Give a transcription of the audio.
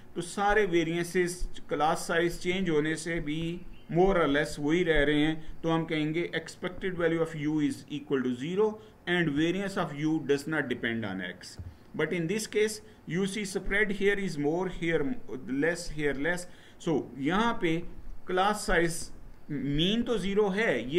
तो सारे variances class size change होने से भी मोर और लेस वही रह रहे हैं, तो हम कहेंगे expected value of u is equal to 0 and variance of u does not depend on x. But in this case you see spread here is more, here less. So यहाँ पे क्लास साइज मीन तो 0 है, ये